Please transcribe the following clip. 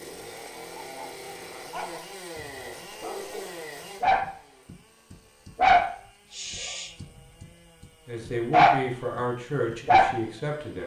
As they would be for our church if she accepted it.